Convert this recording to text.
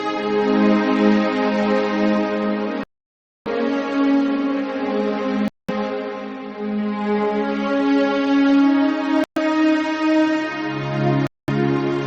(no speech)